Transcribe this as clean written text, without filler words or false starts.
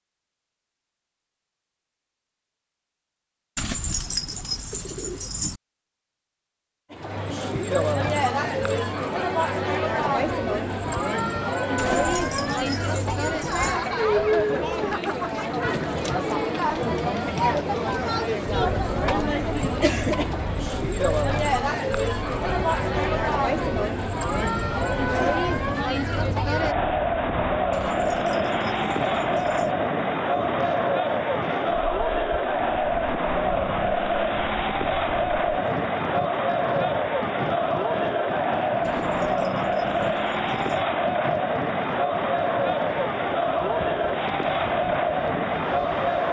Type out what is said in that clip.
(no speech)